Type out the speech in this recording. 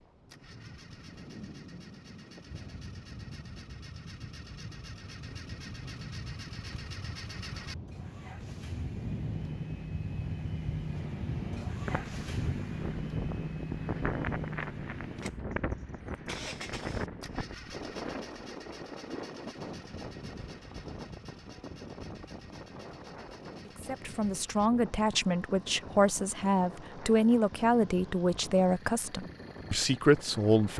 Except from the strong attachment which horses have to any locality to which they are accustomed. Secrets hold